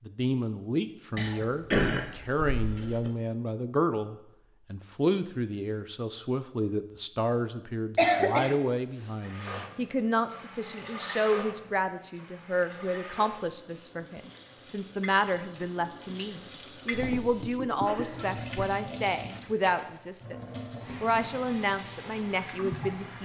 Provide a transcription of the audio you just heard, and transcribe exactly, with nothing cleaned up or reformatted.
The demon leaped from the earth, carrying the young man by the girdle, and flew through the air so swiftly that the stars appeared to slide away behind him. He could not sufficiently show his gratitude to her who had accomplished this for him, since the matter has been left to me. Either you will do in all respects what I say, without resistance, or I shall announce that my nephew has been defeated